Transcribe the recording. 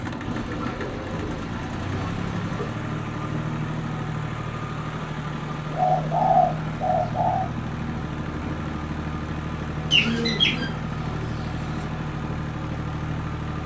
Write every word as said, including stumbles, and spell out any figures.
(no speech)